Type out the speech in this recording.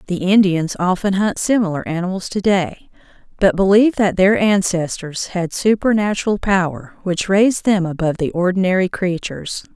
The Indians often hunt similar animals today, but believe that their ancestors had supernatural power which raised them above the ordinary creatures.